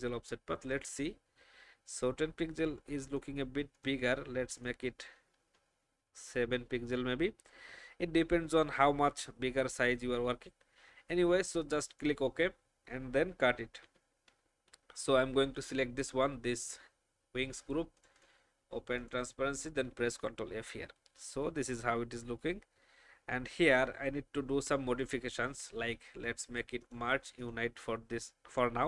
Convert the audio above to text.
pixel offset path. Let's see. So 10 pixel is looking a bit bigger. Let's make it 7 pixel maybe. It depends on how much bigger size you are working. Anyway, so just click OK and then cut it. So I'm going to select this one, this wings group, open transparency, then press Ctrl F here. So this is how it is looking. And here I need to do some modifications, like let's make it merge unite for this for now.